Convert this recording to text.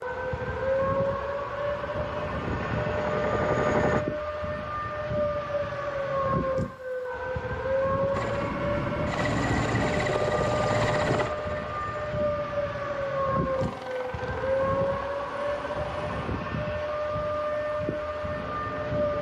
(no speech)